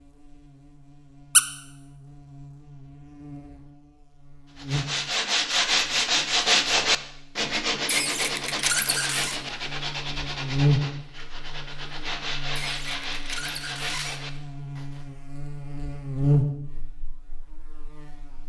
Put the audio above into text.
(no speech)